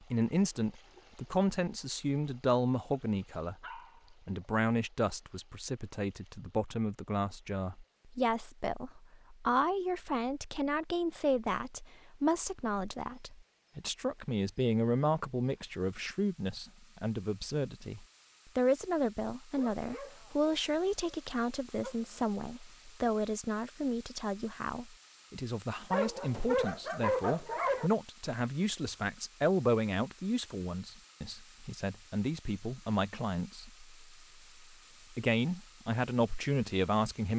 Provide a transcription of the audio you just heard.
In an instant, the contents assumed a dull mahogany colour, and a brownish dust was precipitated to the bottom of the glass jar. Yes, Bill. I, your friend, cannot gainsay that. Must acknowledge that. It struck me as being a remarkable mixture of shrewdness and of absurdity. There is another, Bill, another, who will surely take account of this in some way, though it is not for me to tell you how. It is of the highest importance, therefore, not to have useless facts elbowing out the useful ones, he said, and these people are my clients. Again, I had an opportunity of asking him